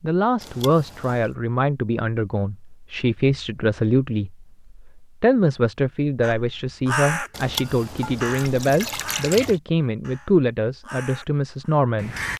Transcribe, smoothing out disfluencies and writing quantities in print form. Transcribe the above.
The last worst trial remained to be undergone. She faced it resolutely. "Tell Miss Westerfield that I wish to see her," as she told Kitty to ring the bell. The waiter came in with 2 letters addressed to Mrs. Norman.